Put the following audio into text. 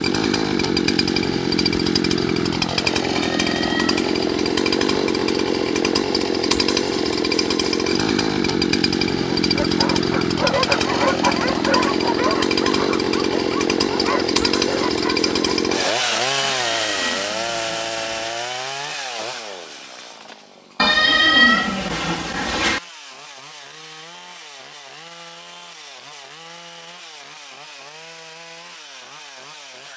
(no speech)